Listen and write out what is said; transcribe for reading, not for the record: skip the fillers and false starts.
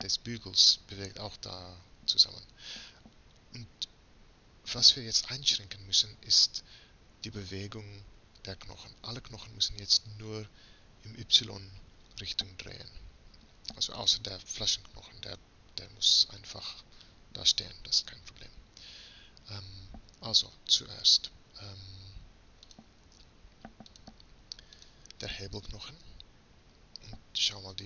des Bügels bewegt auch da zusammen. Und was wir jetzt einschränken müssen, ist die Bewegung der Knochen. Alle Knochen müssen jetzt nur im Y-Richtung drehen. Also außer der Flaschenknochen, der muss einfach da stehen, das ist kein Problem. Also zuerst der Hebelknochen. Und schau mal, die